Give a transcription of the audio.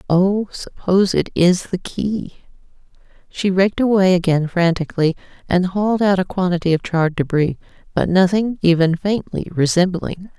Oh, suppose it is the key. She raked away again frantically and hauled out a quantity of charred debris, but nothing even faintly resembling